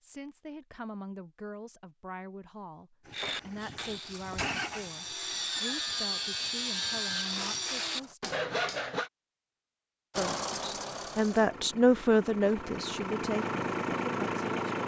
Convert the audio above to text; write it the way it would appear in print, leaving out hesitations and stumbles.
Since they had come among the girls of Briarwood Hall, and that so few hours before, Ruth felt that she and Helen were not so close together, and that no further notice should be taken.